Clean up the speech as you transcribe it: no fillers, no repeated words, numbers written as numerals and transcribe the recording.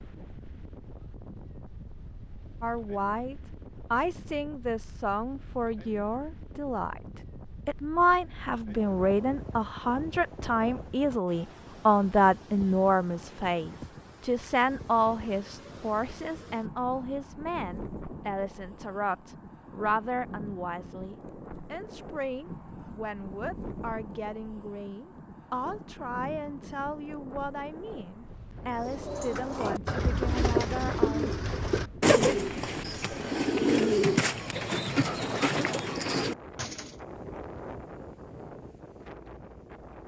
Are white. I sing this song for your delight. It might have been written 100 times easily on that enormous face. To send all his horses and all his men, Ellis interrupted, rather unwisely. In spring, when woods are getting green, I'll try and tell you what I mean. Alice didn't want to begin another argument.